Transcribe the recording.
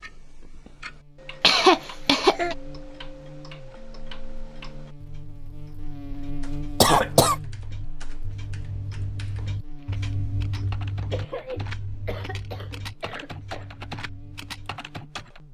(no speech)